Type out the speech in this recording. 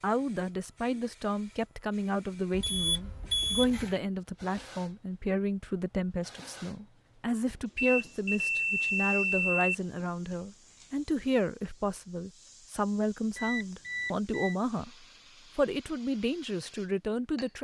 Aouda, despite the storm, kept coming out of the waiting room, going to the end of the platform and peering through the tempest of snow, as if to pierce the mist which narrowed the horizon around her, and to hear, if possible, some welcome sound. On to Omaha, for it would be dangerous to return to the train.